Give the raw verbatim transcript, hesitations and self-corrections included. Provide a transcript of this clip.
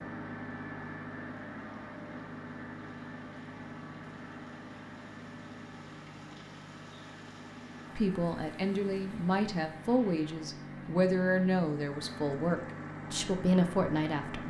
People at Enderley might have full wages whether or no there was full work, which will be in a fortnight after.